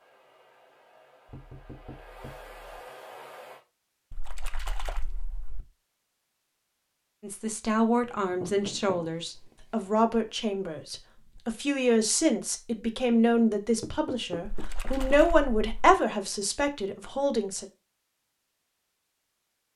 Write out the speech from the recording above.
The stalwart arms and shoulders of Robert Chambers. A few years since, it became known that this publisher, whom no one would ever have suspected of holding such